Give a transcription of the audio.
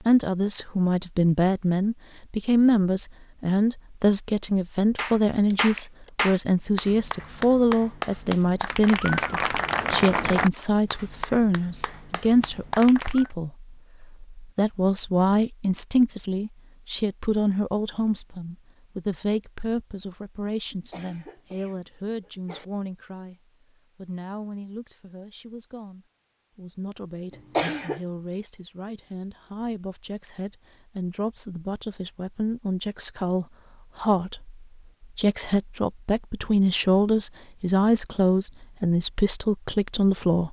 and others who might have been bad men became members and, thus getting a vent for their energies, were as enthusiastic for the law as they might have been against it. She had taken sides with foreigners, against her own people. That was why, instinctively, she had put on her old homespun, with the vague purpose of reparation to them. Hale had heard June's warning cry, but now when he looked for her she was gone. It was not obeyed, and Hale raised his right hand high above Jack's head and dropped the butt of his weapon on Jack's skull, hard. Jack's head dropped back between his shoulders, his eyes closed, and his pistol clicked on the floor.